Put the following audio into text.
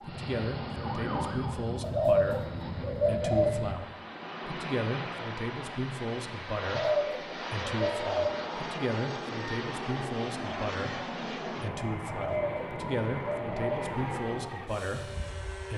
Put together 4 tablespoonfuls of butter and 2 of flour. Put together 4 tablespoonfuls of butter and 2 of flour. Put together 4 tablespoonfuls of butter and 2 of flour. Put together 4 tablespoonfuls of butter